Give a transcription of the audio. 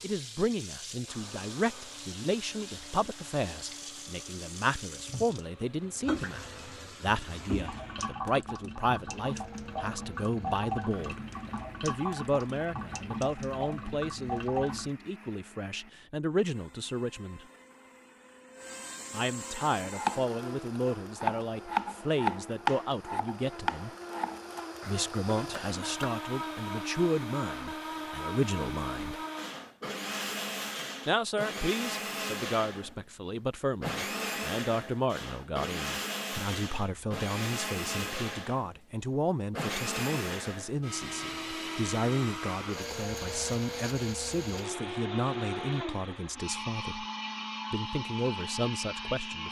It is bringing us into direct relation with public affairs, making them matter as formerly they didn't seem to matter. That idea of the bright little private life has to go by the board. Her views about America and about her own place in the world seemed equally fresh and original to Sir Richmond. I am tired of following little motives that are like flames that go out when you get to them. Miss Grammont has a startled and matured mind, an original mind. "Now, sir, please," said the guard respectfully but firmly, and Dr. Martineau got in. Andrew Potter fell down on his face and appealed to God and to all men for testimonials of his innocency, desiring that God would declare by some evident signals that he had not laid any plot against his father. Been thinking over some such question